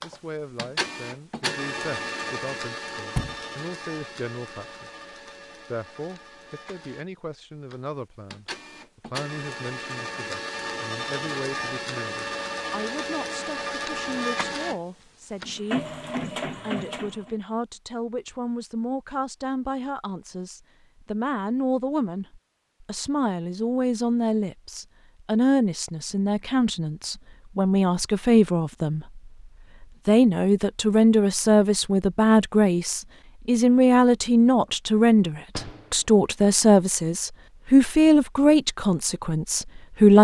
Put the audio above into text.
This way of life, then, is the best with our principles, and also with general practice. Therefore, if there be any question of another plan, the plan he has mentioned is the best, and in every way to be commended. I would not stuff the cushion with straw, said she, and it would have been hard to tell which one was the more cast down by her answers, the man or the woman. A smile is always on their lips, an earnestness in their countenance, when we ask a favour of them. They know that to render a service with a bad grace is in reality not to render it, extort their services, who feel of great consequence, who